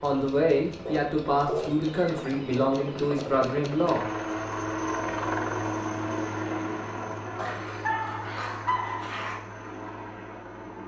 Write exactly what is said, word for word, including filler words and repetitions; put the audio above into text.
On the way, he had to pass through the country belonging to his brother-in-law.